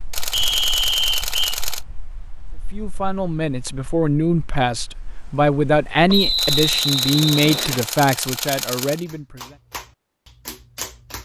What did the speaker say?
A few final minutes before noon passed by without any addition being made to the facts which had already been presented.